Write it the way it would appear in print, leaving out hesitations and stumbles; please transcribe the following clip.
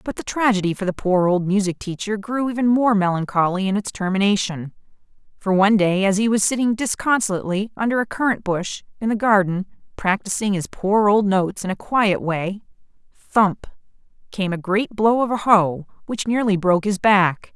But the tragedy for the poor old music teacher grew even more melancholy in its termination. For one day, as he was sitting disconsolately under a currant bush in the garden, practicing his poor old notes in a quiet way, thump, came a great blow of a hoe, which nearly broke his back.